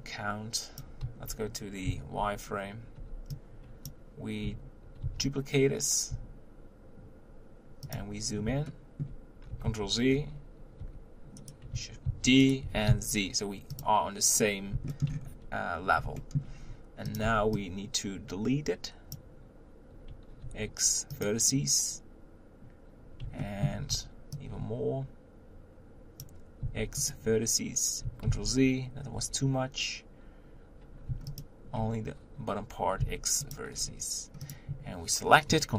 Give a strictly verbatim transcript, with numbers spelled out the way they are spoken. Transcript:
count. Let's go to the wireframe. We duplicate this and we zoom in. Control Z, Shift D, and Z. So we are on the same uh, level. And now we need to delete it. X vertices, and even more. X vertices. Control Z. That was too much. Only the bottom part X vertices. And we select it.